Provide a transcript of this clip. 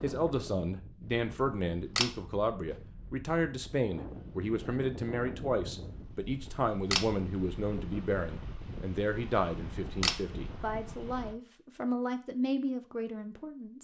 His eldest son, Dan Ferdinand, Duke of Calabria, retired to Spain, where he was permitted to marry twice, but each time with a woman who was known to be barren, and there he died in 1550. Divides life from a life that may be of greater importance.